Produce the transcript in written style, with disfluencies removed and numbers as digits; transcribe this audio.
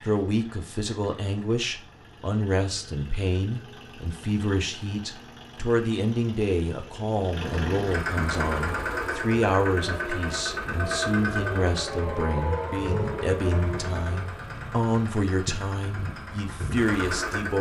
After a week of physical anguish, unrest and pain, and feverish heat, toward the ending day a calm and lull comes on, 3 hours of peace and soothing rest of brain, being ebbing time. On for your time, ye furious debauch.